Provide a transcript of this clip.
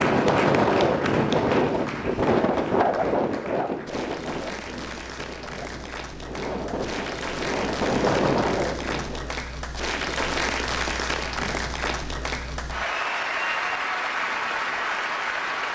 (no speech)